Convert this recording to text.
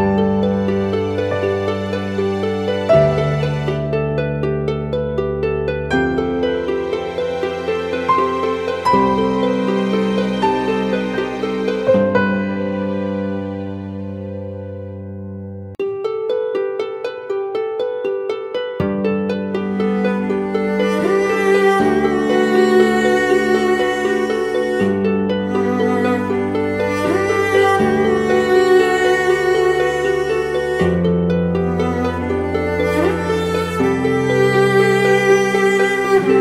(no speech)